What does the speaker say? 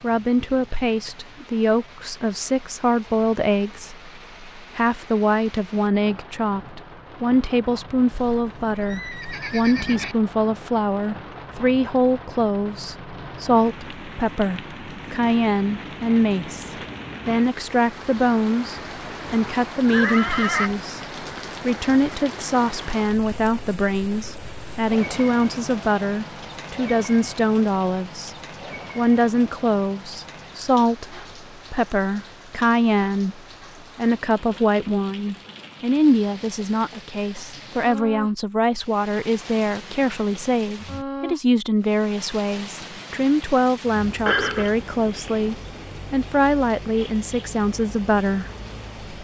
Rub into a paste the yolks of 6 hard-boiled eggs, half the white of 1 egg chopped, 1 tablespoonful of butter, 1 teaspoonful of flour, 3 whole cloves, salt, pepper, cayenne, and mace. Then extract the bones and cut the meat in pieces. Return it to the saucepan without the brains, adding 2 ounces of butter, 2 dozen stoned olives, 1 dozen cloves, salt, pepper, cayenne, and a cup of white wine. In India this is not the case, for every ounce of rice water is there carefully saved. It is used in various ways. Trim 12 lamb chops very closely and fry lightly in 6 ounces of butter.